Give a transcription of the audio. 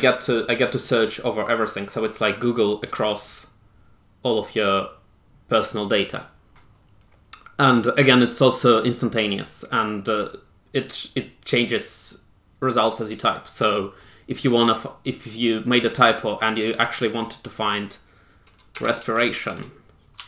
get to search over everything. So it's like Google across all of your personal data. And again, it's also instantaneous, and it changes results as you type. So if you made a typo and you actually wanted to find respiration,